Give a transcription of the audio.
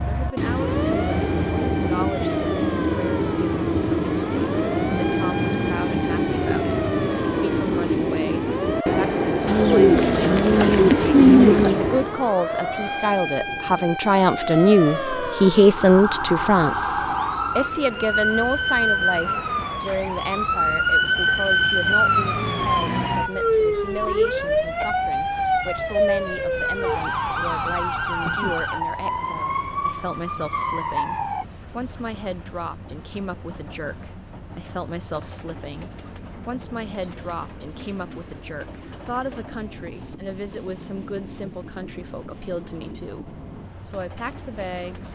There had been hours in Italy when one acknowledged that his rarest gift was coming to me, and that Tom was proud and happy about it. Keep me from running away. Back to the simple life of his States. But the good cause, as he styled it, having triumphed anew, he hastened to France. If he had given no sign of life during the Empire, it was because he had not been compelled to submit to the humiliations and suffering which so many of the immigrants were obliged to endure in their exile. I felt myself slipping. Once my head dropped and came up with a jerk. I felt myself slipping. Once my head dropped and came up with a jerk. Thought of the country, and a visit with some good, simple country folk appealed to me too. So I packed the bags,